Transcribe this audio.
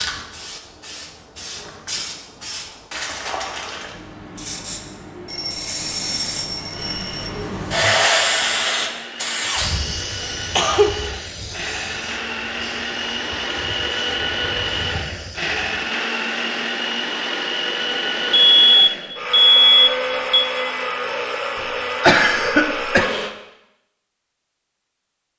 (no speech)